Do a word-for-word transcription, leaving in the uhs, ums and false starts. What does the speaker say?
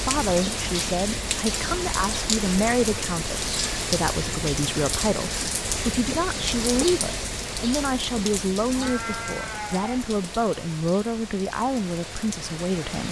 Father, she said, has come to ask you to marry the Countess, for that was the lady's real title. If you do not, she will leave us, and then I shall be as lonely as before. He got into a boat and rowed over to the island where the princess awaited him.